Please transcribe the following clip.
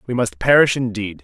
We must perish indeed.